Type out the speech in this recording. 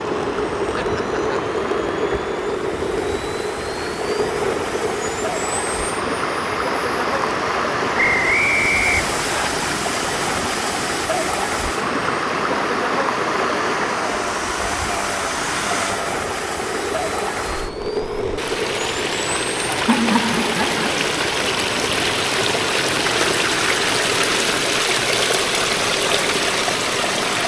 (no speech)